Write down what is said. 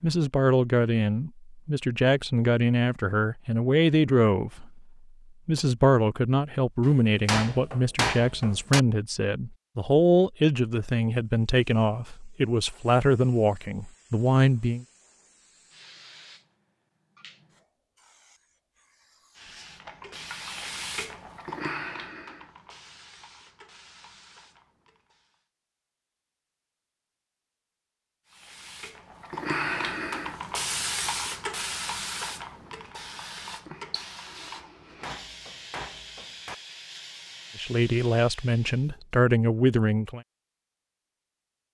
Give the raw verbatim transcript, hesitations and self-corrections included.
Missus Bartle got in. Mister Jackson got in after her, and away they drove. Missus Bartle could not help ruminating on what Mister Jackson's friend had said. The whole edge of the thing had been taken off. It was flatter than walking, the wine being... lady last mentioned, darting a withering glance.